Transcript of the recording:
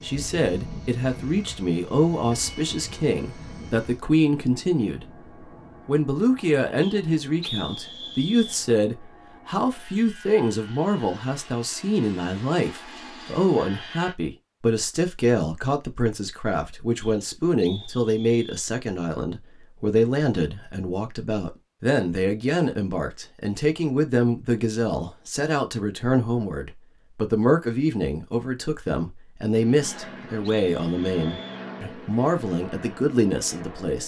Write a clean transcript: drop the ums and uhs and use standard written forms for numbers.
She said, "It hath reached me, O auspicious king," that the queen continued. When Bulukiya ended his recount, the youth said, "How few things of marvel hast thou seen in thy life, O unhappy!" But a stiff gale caught the prince's craft, which went spooning till they made a second island, where they landed and walked about. Then they again embarked, and taking with them the gazelle, set out to return homeward. But the murk of evening overtook them, and they missed their way on the main, marveling at the goodliness of the place.